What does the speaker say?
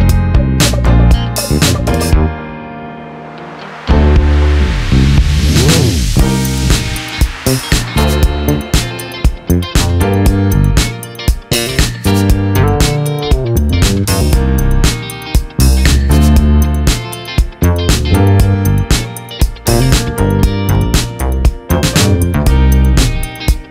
(no speech)